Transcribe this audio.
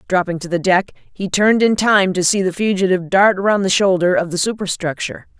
Dropping to the deck, he turned in time to see the fugitive dart around the shoulder of the superstructure.